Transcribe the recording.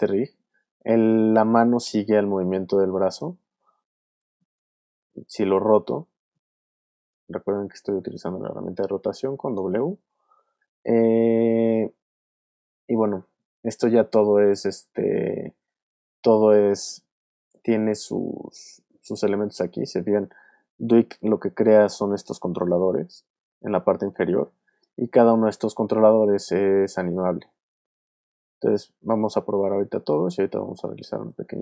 este rig. La mano sigue el movimiento del brazo. Si lo roto, recuerden que estoy utilizando la herramienta de rotación con W. Y bueno, esto ya todo es tiene sus elementos aquí. Se fijan, Duik lo que crea son estos controladores en la parte inferior, y cada uno de estos controladores es animable. Entonces vamos a probar ahorita todos y ahorita vamos a realizar un pequeño